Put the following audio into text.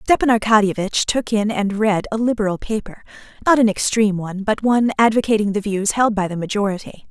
Stepan Arkadyevitch took in and read a liberal paper, not an extreme one, but one advocating the views held by the majority.